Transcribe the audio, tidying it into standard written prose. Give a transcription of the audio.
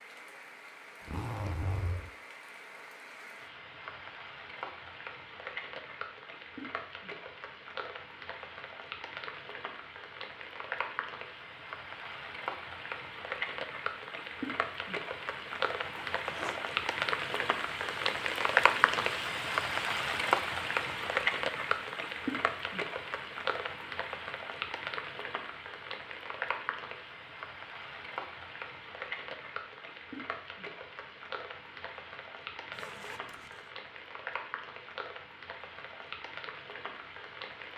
(no speech)